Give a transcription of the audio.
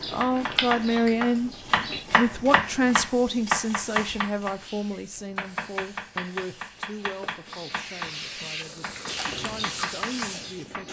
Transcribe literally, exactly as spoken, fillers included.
"Oh," cried Marianne, "with what transporting sensation have I formerly seen them fall!" "And worth too well for false shame," replied Edward. "The China stone you into the affection